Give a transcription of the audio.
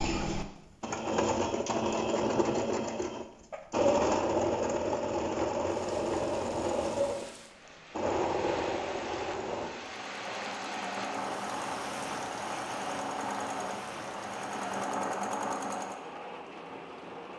(no speech)